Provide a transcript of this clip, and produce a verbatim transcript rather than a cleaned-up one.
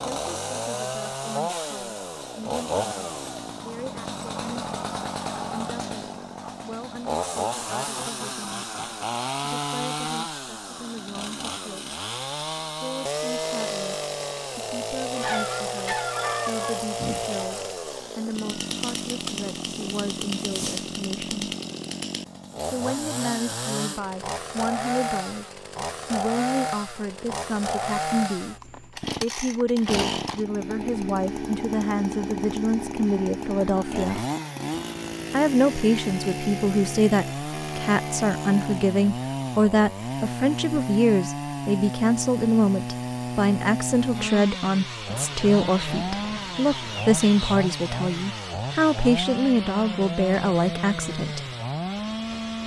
And the most heartless wretch was in Joe's estimation. So when he had managed to lay by one hundred dollars, he willingly offered this sum to Captain B if he would engage to deliver his wife into the hands of the Vigilance Committee of Philadelphia. I have no patience with people who say that cats are unforgiving, or that a friendship of years may be cancelled in a moment by an accidental tread on its tail or feet. Look, the same parties will tell you how patiently a dog will bear a like accident.